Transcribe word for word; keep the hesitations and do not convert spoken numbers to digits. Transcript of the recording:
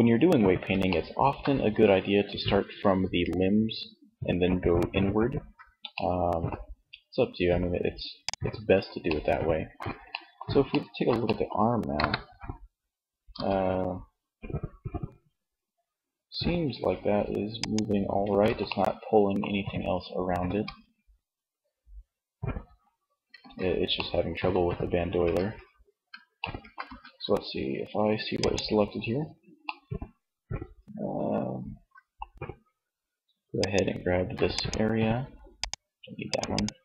When you're doing weight painting, it's often a good idea to start from the limbs and then go inward. Um, it's up to you. I mean, it's it's best to do it that way. So if we take a look at the arm now, uh, seems like that is moving all right. It's not pulling anything else around it. It's just having trouble with the bandoiler. So let's see if I see what is selected here. Um, go ahead and grab this area. Don't need that one.